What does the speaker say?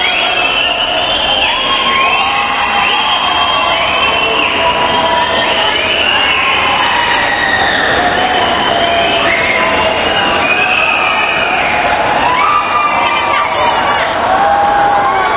(no speech)